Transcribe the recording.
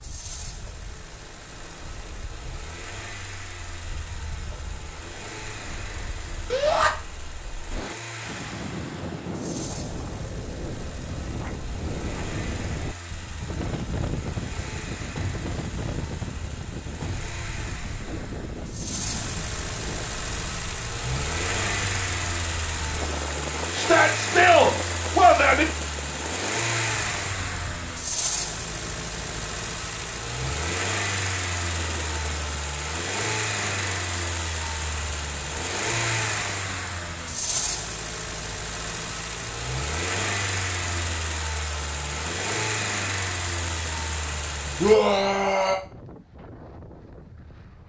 Stand still! Well then! Whoa!